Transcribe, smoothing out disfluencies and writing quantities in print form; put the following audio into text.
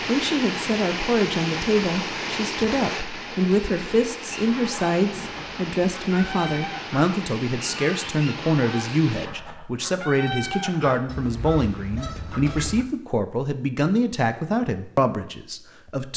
When she had set our porridge on the table, she stood up, and with her fists in her sides, addressed my father. My Uncle Toby had scarce turned the corner of his yew hedge, which separated his kitchen garden from his bowling green, when he perceived the corporal had begun the attack without him. Drawbridges of